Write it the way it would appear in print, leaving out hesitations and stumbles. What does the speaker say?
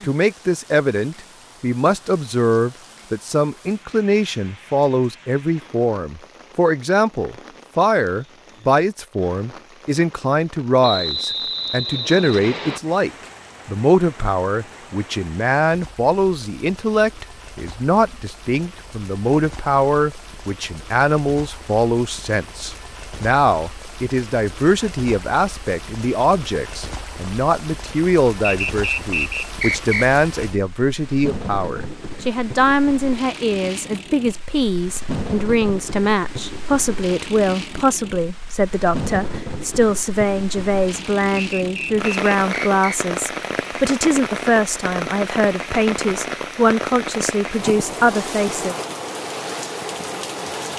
To make this evident, we must observe that some inclination follows every form. For example, fire, by its form, is inclined to rise and to generate its light. The motive power, which in man follows the intellect, is not distinct from the motive power, which in animals follows sense. Now, it is diversity of aspect in the objects, and not material diversity, which demands a diversity of power. She had diamonds in her ears as big as peas, and rings to match. Possibly it will, possibly, said the doctor, still surveying Gervase blandly through his round glasses. But it isn't the first time I have heard of painters who unconsciously produce other faces.